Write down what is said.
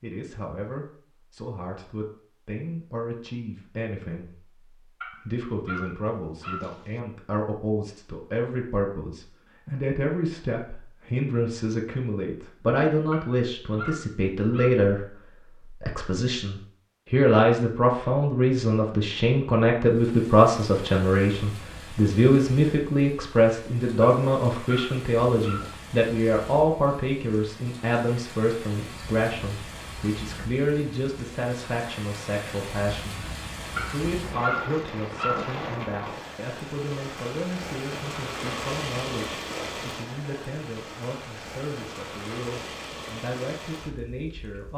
It is, however, so hard to attain or achieve anything. Difficulties and troubles without end are opposed to every purpose, and at every step hindrances accumulate. But I do not wish to anticipate the later exposition. Here lies the profound reason of the shame connected with the process of generation. This view is mythically expressed in the dogma of Christian theology that we are all partakers in Adam's first transgression, which is clearly just the satisfaction of sexual passion. We are guilty of suffering and death. Ethical further initiation consists from knowledge, which is independent of the service of the will and directed to the nature